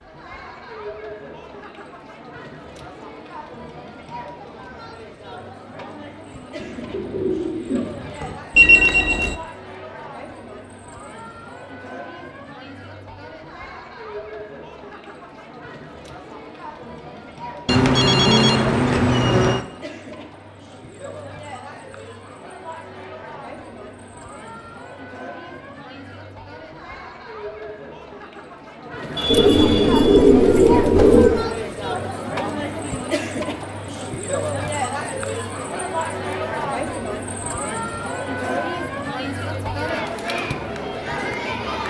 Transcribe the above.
(no speech)